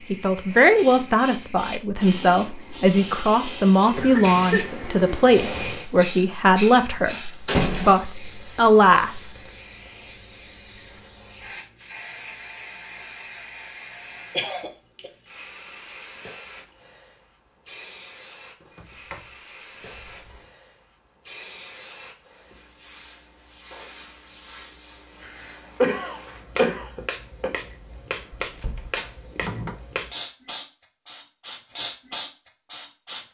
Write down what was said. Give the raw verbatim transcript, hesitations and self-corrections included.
He felt very well satisfied with himself as he crossed the mossy lawn to the place where he had left her. But, alas!